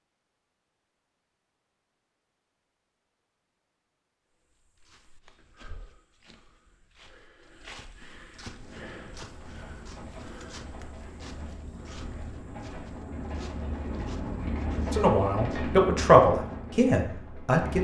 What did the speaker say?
In a while, it would trouble him. Again, I'd get